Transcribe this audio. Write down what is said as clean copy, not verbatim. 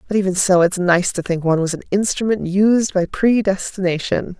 But even so, it's nice to think one was an instrument used by predestination.